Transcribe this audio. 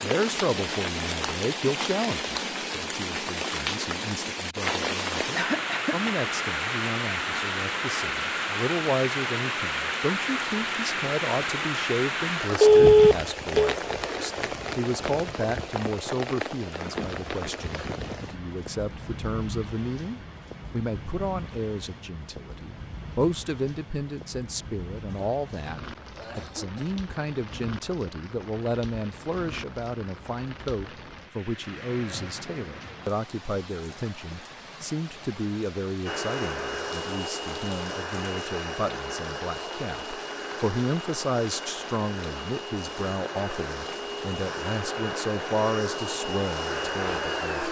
There's trouble for you now, Blake. He'll challenge you, said 2 or 3 friends who instantly doubled laughing. On the next day, the young officer left the city, a little wiser than he came. Don't you think his head ought to be shaved and blistered? Asked the wife carelessly. He was called back to more sober feelings by the questioner. Do you accept the terms of the meeting? We may put on airs of gentility, boast of independence and spirit and all that, but it's a mean kind of gentility that will let a man flourish about in a fine coat for which he owes his tailor. That occupied their attention seemed to be a very exciting one, at least to him of the military buttons and black cap, for he emphasized strongly, knit his brow awfully, and at last went so far as to swear a terrible oath.